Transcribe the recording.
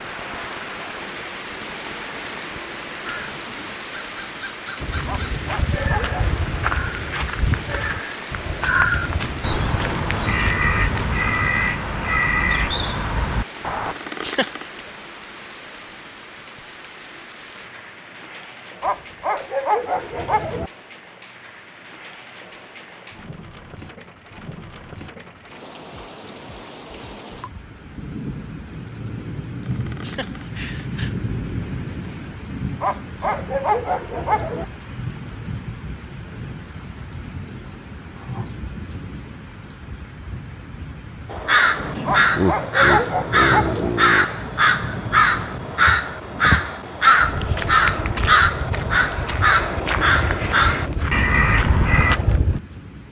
(no speech)